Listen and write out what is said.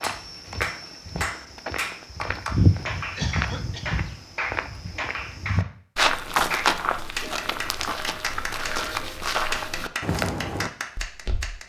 (no speech)